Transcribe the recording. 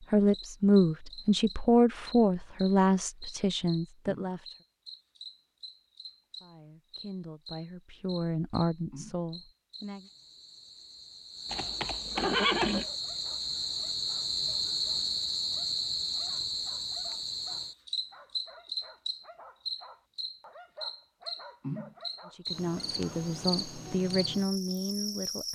Her lips moved, and she poured forth her last petitions that left her. Fire kindled by her pure and ardent soul. She could not see the result. The original mean little